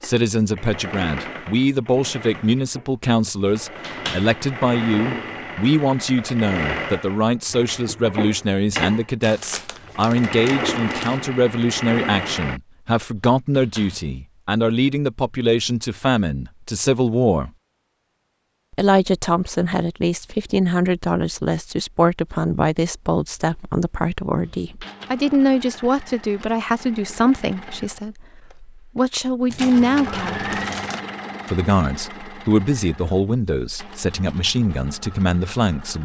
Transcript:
Citizens of Petrograd, we the Bolshevik municipal councillors, elected by you, we want you to know that the Right Socialist Revolutionaries and the cadets are engaged in counter-revolutionary action, have forgotten their duty, and are leading the population to famine, to civil war. Elijah Thompson had at least $1,500 less to sport upon by this bold step on the part of RD. I didn't know just what to do, but I had to do something, she said. What shall we do now, Cal? For the guards, who were busy at the hall windows, setting up machine guns to command the flanks of